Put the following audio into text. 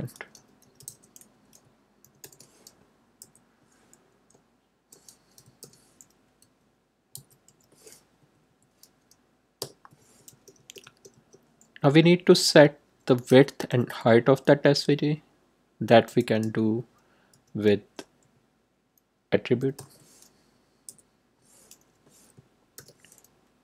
Next. Now we need to set the width and height of that SVG. That we can do with attribute.